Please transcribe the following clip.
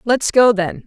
Let's go then.